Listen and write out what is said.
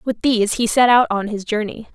With these, he set out on his journey.